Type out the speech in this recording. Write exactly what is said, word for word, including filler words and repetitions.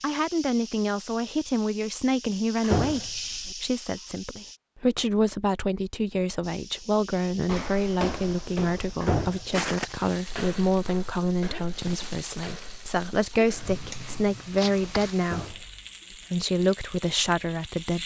I hadn't anything else, so I hit him with your snake and he ran away, she said simply. Richard was about twenty-two years of age, well-grown and a very likely-looking article of a chestnut colour with more than common intelligence for a slave. So, let's go, Stick. Snake very dead now. And she looked with a shudder at the dead